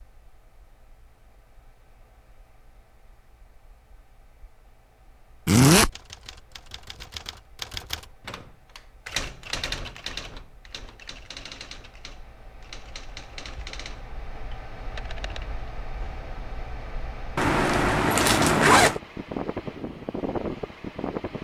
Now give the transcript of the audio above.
(no speech)